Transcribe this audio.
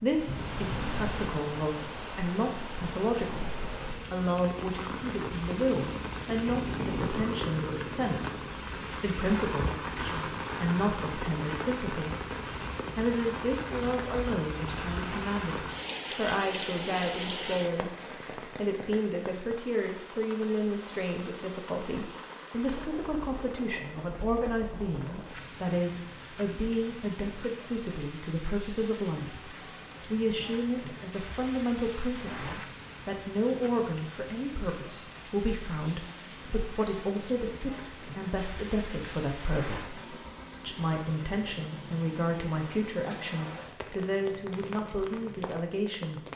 This is practical love and not pathological, a love which is seated in the will and not in the pretensions of sense, in principles of action and not of tender sympathy. And it is this love alone which can be commanded. Her eyes were red and swollen, and it seemed as if her tears were even then restrained with difficulty. In the physical constitution of an organized being, that is, a being adapted suitably to the purposes of life, we assume it as a fundamental principle that no organ for any purpose will be found but what is also the fittest and best adapted for that purpose. My intention in regard to my future actions to those who would not believe this allegation